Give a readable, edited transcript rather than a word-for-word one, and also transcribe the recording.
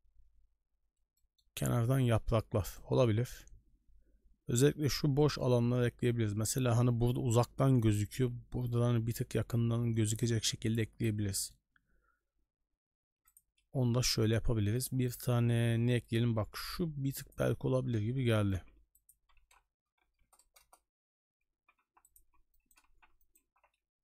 Kenardan yapraklar olabilir. Özellikle şu boş alanları ekleyebiliriz. Mesela hani burada uzaktan gözüküyor. Burada hani bir tık yakından gözükecek şekilde ekleyebiliriz. Onu da şöyle yapabiliriz. Bir tane ne ekleyelim? Bak şu bir tık belki olabilir gibi geldi.